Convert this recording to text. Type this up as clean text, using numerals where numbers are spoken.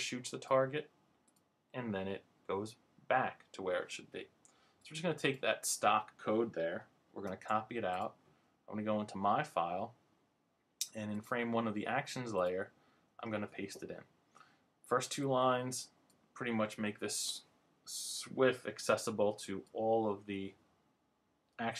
shoots the target, and then it goes back to where it should be. So we're just going to take that stock code there, we're going to copy it out, I'm going to go into my file, and in frame 1 of the actions layer, I'm going to paste it in. First 2 lines pretty much make this SWF accessible to all of the actions